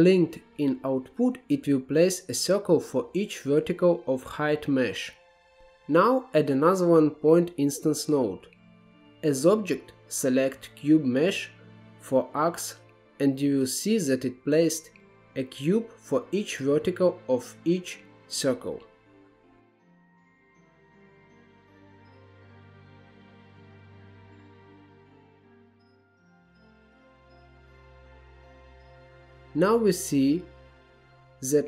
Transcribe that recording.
Linked in output, it will place a circle for each vertical of height mesh. Now add another point instance node. As object, select cube mesh for arcs and you will see that it placed a cube for each vertical of each circle. Now we see that